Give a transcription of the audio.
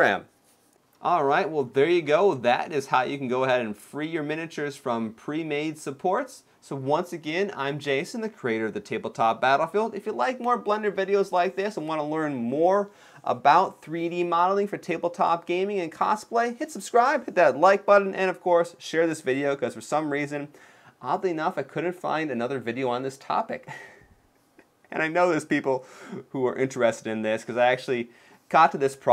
Alright, well there you go. That is how you can go ahead and free your miniatures from pre-made supports. So once again, I'm Jason, the creator of the Tabletop Battlefield. If you like more Blender videos like this and want to learn more about 3D modeling for tabletop gaming and cosplay, hit subscribe, hit that like button, and of course share this video, because for some reason, oddly enough, I couldn't find another video on this topic. And I know there's people who are interested in this, because I actually got to this